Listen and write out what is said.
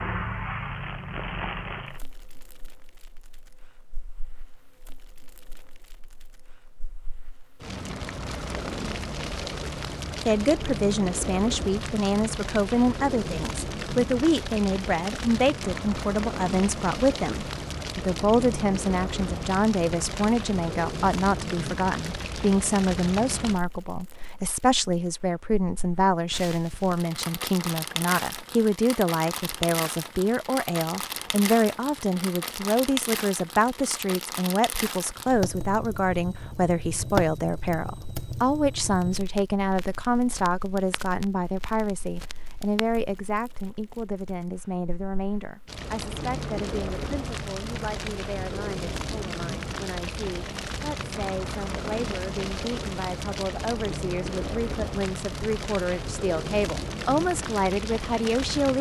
They had good provision of Spanish wheat, bananas, Rakovan, and other things. With the wheat, they made bread and baked it in portable ovens brought with them. The bold attempts and actions of John Davis, born at Jamaica, ought not to be forgotten, being some of the most remarkable, especially his rare prudence and valor showed in the aforementioned Kingdom of Granada. He would do the like with barrels of beer or ale, and very often he would throw these liquors about the streets and wet people's clothes without regarding whether he spoiled their apparel. All which sums are taken out of the common stock of what is gotten by their piracy, and a very exact and equal dividend is made of the remainder. I suspect that it being a principle you'd like me to bear in mind is full mind when I see, let's say, some laborer being beaten by a couple of overseers with 3-foot lengths of 3/4-inch steel cable, almost glided with Hideyoshi